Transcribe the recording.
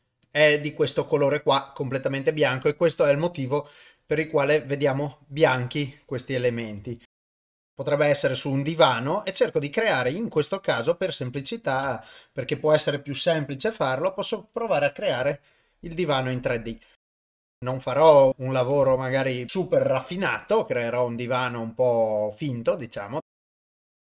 è di questo colore qua, completamente bianco, e questo è il motivo per il quale vediamo bianchi questi elementi. Potrebbe essere su un divano e cerco di creare, in questo caso per semplicità, perché può essere più semplice farlo, posso provare a creare il divano in 3D. Non farò un lavoro magari super raffinato, creerò un divano un po' finto, diciamo.